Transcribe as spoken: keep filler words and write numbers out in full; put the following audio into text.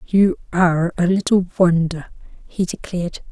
"You are a little wonder," he declared.